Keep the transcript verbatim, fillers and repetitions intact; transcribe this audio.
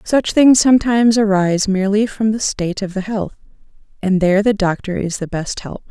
Such things sometimes arise merely from the state of the health, and there the doctor is the best help.